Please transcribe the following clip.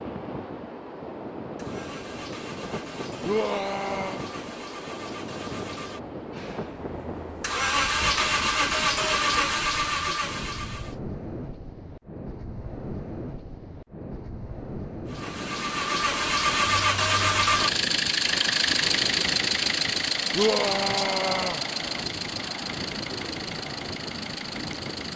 (no speech)